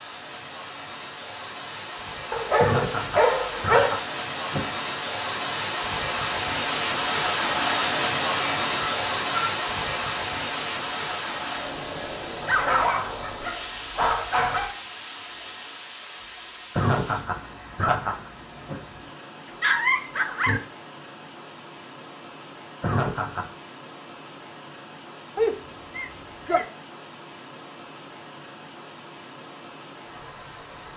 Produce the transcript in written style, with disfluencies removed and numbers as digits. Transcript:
Good.